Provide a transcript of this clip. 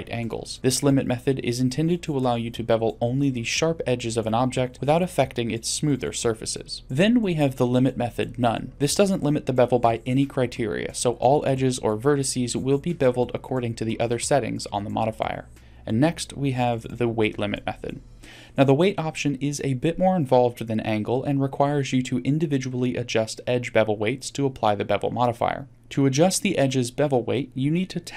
angles. This limit method is intended to allow you to bevel only the sharp edges of an object without affecting its smoother surfaces. Then we have the limit method none. This doesn't limit the bevel by any criteria, so all edges or vertices will be beveled according to the other settings on the modifier. And next we have the weight limit method. Now the weight option is a bit more involved than angle and requires you to individually adjust edge bevel weights to apply the bevel modifier. To adjust the edge's bevel weight, you need to